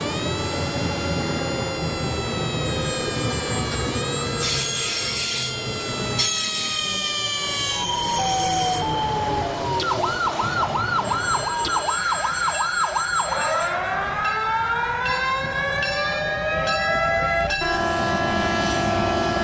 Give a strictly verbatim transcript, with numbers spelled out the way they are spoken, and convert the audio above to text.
(no speech)